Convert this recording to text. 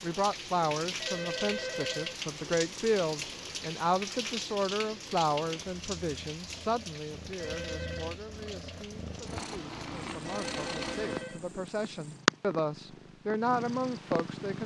We brought flowers from the fenced thickets of the great fields, and out of the disorder of flowers and provisions suddenly appeared as orderly as schemes of a feast as the marshal had fixed for the procession. With us, they're not among folks they can